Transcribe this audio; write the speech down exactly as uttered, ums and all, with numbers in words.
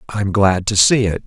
I'm glad to see it.